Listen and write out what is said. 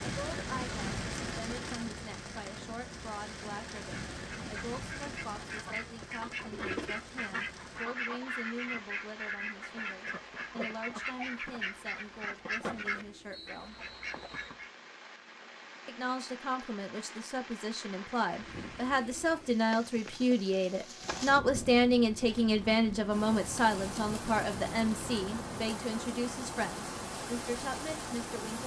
A gold eye patch was suspended from his neck by a short, broad, black ribbon. A gold-stuffed box was lightly clasped into his left hand. Gold rings innumerable glittered on his fingers, and a large diamond pin set in gold glistened in his shirt frill. He acknowledged the compliment which the supposition implied, but had the self-denial to repudiate it. Notwithstanding and taking advantage of a moment's silence on the part of the MC, begged to introduce his friends. Mr. Tupman, Mr. Winkle,